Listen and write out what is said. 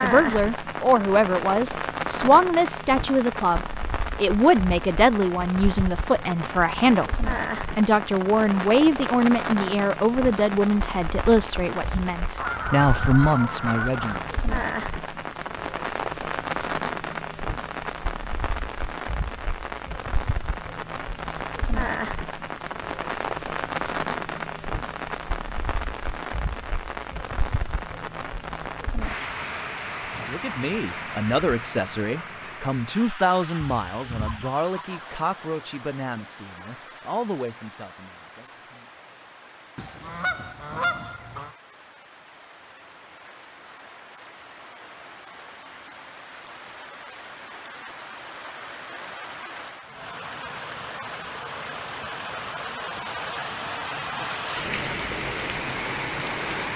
The burglar, or whoever it was, swung this statue as a club. It would make a deadly one, using the foot end for a handle. And Dr. Warren waved the ornament in the air over the dead woman's head to illustrate what he meant. Now for months, my regiment. Look at me, another accessory. Come 2,000 miles on a garlicky, cockroachy banana steamer, all the way from South America.